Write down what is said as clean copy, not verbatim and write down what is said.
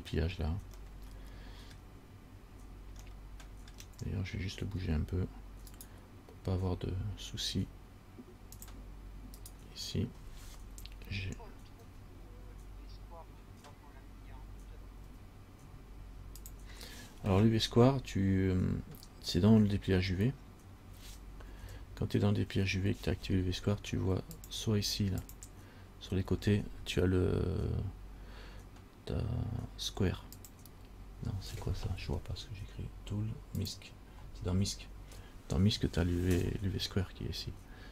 pillage là. D'ailleurs je vais juste le bouger un peu pour pas avoir de soucis. Ici j'ai alors l'UV Square, c'est dans le dépliage UV. Quand tu es dans le dépliage UV et que tu actives l'UV Square, tu vois soit ici là, sur les côtés, tu as ta Square. Non, c'est quoi ça? Je vois pas ce que j'écris. Tool, MISC. C'est dans MISC. Dans MISC, tu as l'UV Square qui est ici.